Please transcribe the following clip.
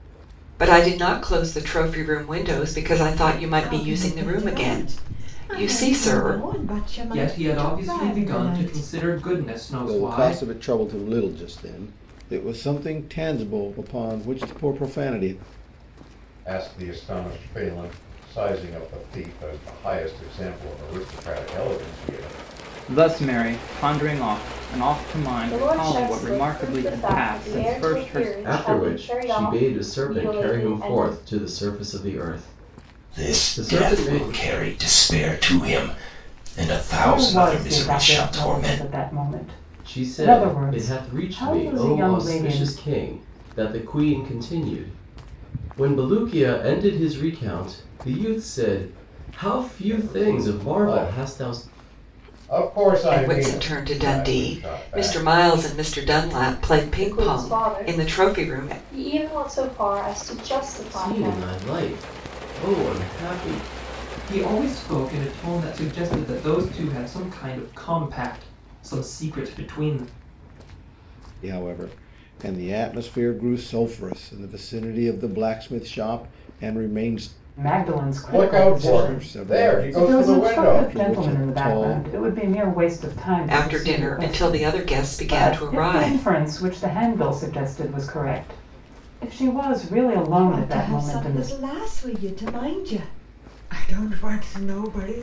But I did not close the trophy room windows because I thought you might be using the room again. You see, sir. Yet he had obviously begun to consider goodness knows why. The cost of it troubled him little just then. It was something tangible upon which to pour profanity. Asked the astonished Phelan, sizing up the thief as the highest example of aristocratic elegance here. Thus Mary, pondering off and off to mind, recalling what remarkably had passed since first her... After which, she bade a serpent carry him forth to the surface of the earth. This death will carry despair to him, and 1,000 other miseries shall torment. At that moment. She said, it hath reached me, O auspicious king, that the queen continued. When Bulukiya ended his recount, the youth said, how few things of marvel hast thou... Of course I mean. Whitson turned to Dundee. Mr. Miles and Mr. Dunlap played ping-pong in the trophy room. He even went so far as to justify him. My life. Oh, unhappy. He always spoke in a tone that suggested that those two had some kind of compact, some secret between them. However, and the atmosphere grew sulphurous in the vicinity of the blacksmith shop and remained... Magdalen's look out for him. There, he goes to the window. Gentleman in the background. It would be a mere waste of time. After dinner, until the other guests began to arrive. The inference which the handbill suggested was correct. If she was really alone at that moment in the... last with you to mind you. I don't want nobody